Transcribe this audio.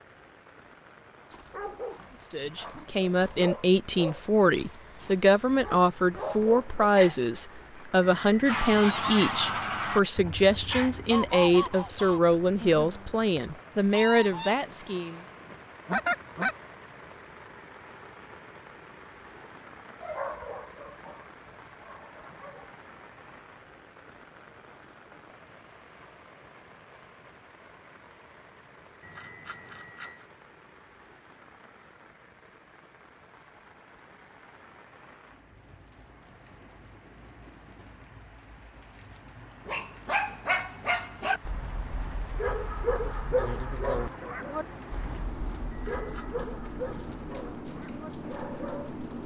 Postage came up in 1840. The government offered 4 prizes of £100 each for suggestions in aid of Sir Rowland Hill's plan. The merit of that scheme